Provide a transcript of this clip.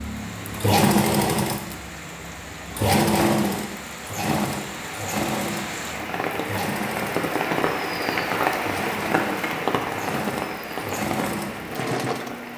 (no speech)